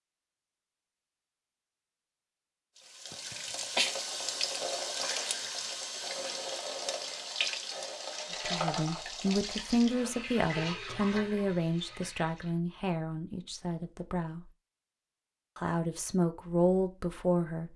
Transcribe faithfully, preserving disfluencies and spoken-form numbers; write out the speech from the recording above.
And with the fingers of the other tenderly arranged the straggling hair on each side of the brow. A cloud of smoke rolled before her,